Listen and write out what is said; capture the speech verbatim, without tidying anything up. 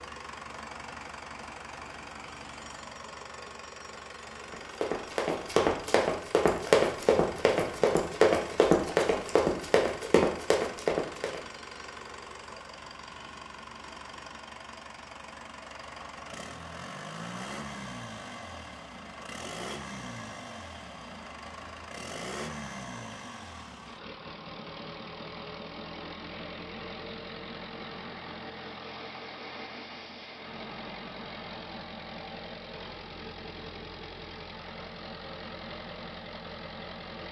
(no speech)